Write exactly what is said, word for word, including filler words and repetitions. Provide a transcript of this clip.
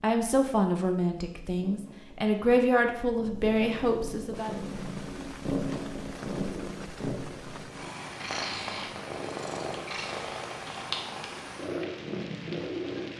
I am so fond of romantic things, and a graveyard full of buried hopes is about it.